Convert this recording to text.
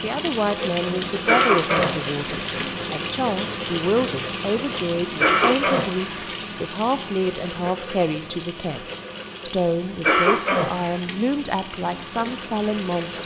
The other white man was the brother of Underwater, and Charles, bewildered, overjoyed, with faint and weak, was half led and half carried to the camp. Stone, with gates of iron, loomed up like some sullen monster